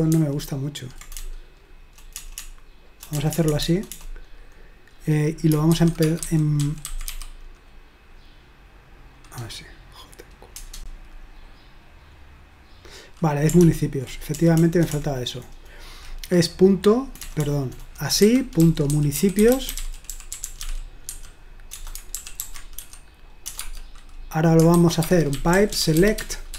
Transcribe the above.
No me gusta mucho. Vamos a hacerlo así. Y lo vamos a empezar en... Así. Vale, es municipios. Efectivamente me faltaba eso. Es punto, perdón, así, punto municipios. Ahora lo vamos a hacer un pipe select